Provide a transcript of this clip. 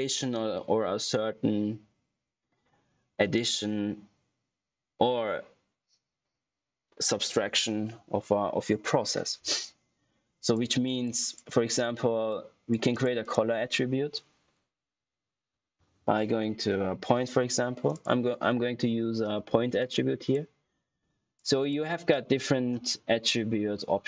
or a certain addition or subtraction of your process. So which means, for example, we can create a color attribute by going to a point, for example. I'm going to use a point attribute here. So you have got different attribute options.